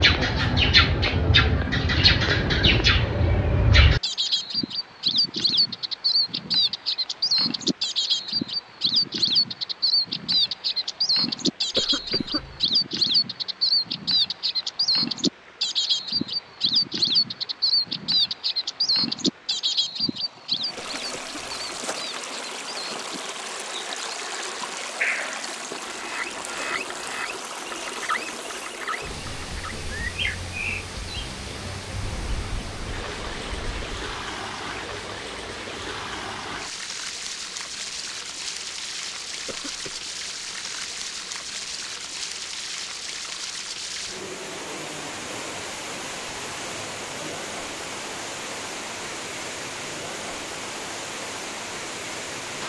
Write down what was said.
(no speech)